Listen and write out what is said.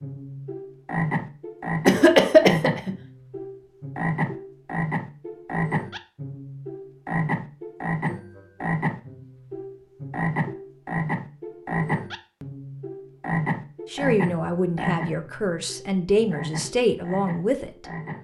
Sure, you know I wouldn't have your curse and Damer's estate along with it.